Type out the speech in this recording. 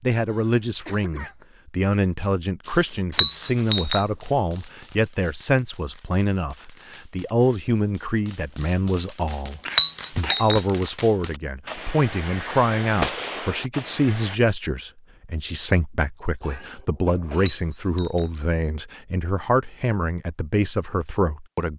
They had a religious ring. The unintelligent Christian could sing them without a qualm, yet their sense was plain enough. The old human creed that man was all. And Oliver was forward again, pointing and crying out, for she could see his gestures, and she sank back quickly, the blood racing through her old veins, and her heart hammering at the base of her throat. What a